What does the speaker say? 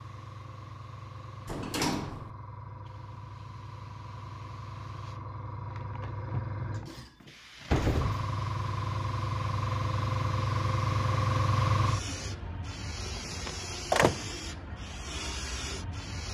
(no speech)